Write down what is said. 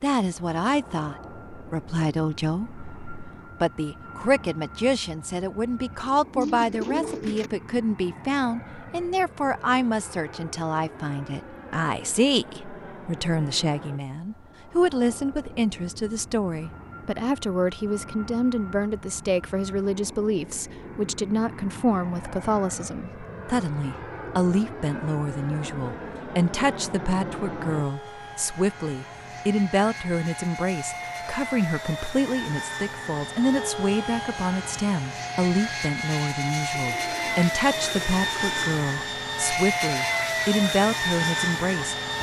"That is what I thought," replied Ojo. "But the Crooked Magician said it wouldn't be called for by the recipe if it couldn't be found, and therefore I must search until I find it." "I see," returned the Shaggy Man, who had listened with interest to the story. But afterward he was condemned and burned at the stake for his religious beliefs, which did not conform with Catholicism. Suddenly, a leaf bent lower than usual and touched the Patchwork Girl. Swiftly, it enveloped her in its embrace, covering her completely in its thick folds, and then it swayed back upon its stem. A leaf bent lower than usual and touched the Patchwork Girl. Swiftly, it enveloped her in its embrace,